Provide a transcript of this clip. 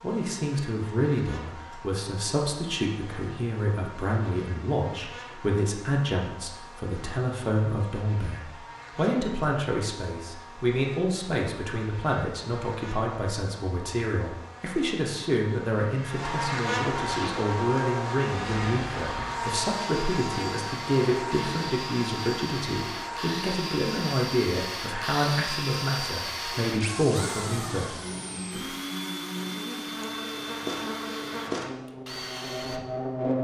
What he seems to have really done was to substitute the coherer of Branly and Lodge with its adjuncts for the telephone of Dolbear. By interplanetary space, we mean all space between the planets not occupied by sensible material. If we should assume that there are infinitesimal vortices or whirling rings in the ether of such rapidity as to give it different degrees of rigidity, we can get a glimmering idea of how an atom of matter may be formed from ether.